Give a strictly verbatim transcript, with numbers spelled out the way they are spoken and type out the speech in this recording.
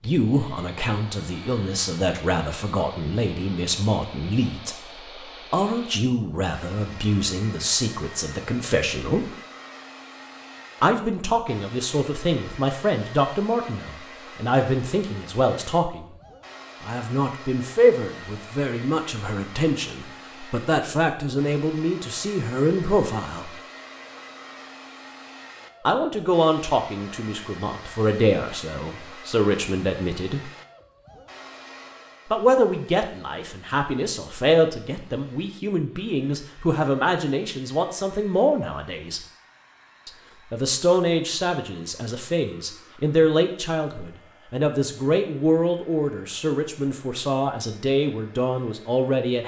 You, on account of the illness of that rather forgotten lady, Miss Martin Leete. Aren't you rather abusing the secrets of the confessional?" "I've been talking of this sort of thing with my friend Doctor Martineau, and I've been thinking as well as talking." "I have not been favored with very much of her attention, but that fact has enabled me to see her in profile." "I want to go on talking to Miss Grammont for a day or so," Sir Richmond admitted. "But whether we get life and happiness or fail to get them, we human beings who have imaginations want something more nowadays. Of the Stone Age savages as a phase, in their late childhood, and of this great world order Sir Richmond foresaw as a day where dawn was already at